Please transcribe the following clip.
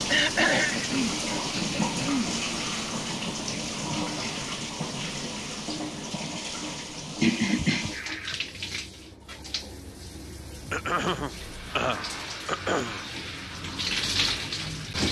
(no speech)